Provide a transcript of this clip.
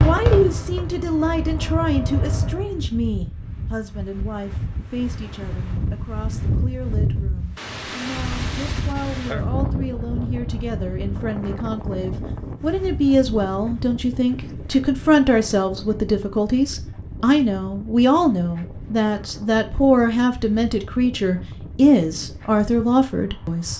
Why do you seem to delight in trying to estrange me?" Husband and wife faced each other across the clear lit room. "Now, just while we are all three alone here together in friendly conclave, wouldn't it be as well, don't you think, to confront ourselves with the difficulties? I know, we all know, that poor half-demented creature is Arthur Lawford."